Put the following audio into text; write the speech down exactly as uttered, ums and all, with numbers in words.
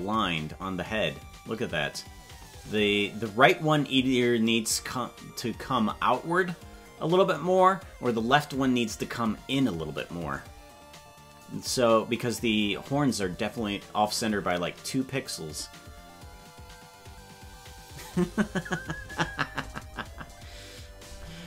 blind on the head. Look at that. The the right one either needs com to come outward a little bit more, or the left one needs to come in a little bit more. And so, because the horns are definitely off-center by like two pixels.